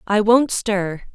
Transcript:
I won't stir.